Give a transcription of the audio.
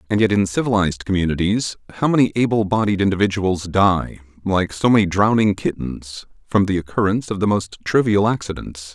And yet in civilized communities, how many able-bodied individuals die, like so many drowning kittens, from the occurrence of the most trivial accidents?